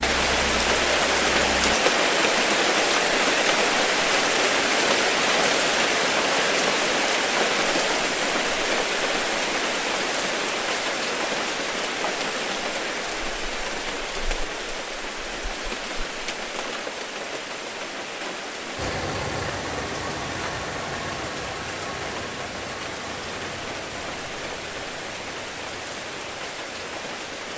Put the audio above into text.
(no speech)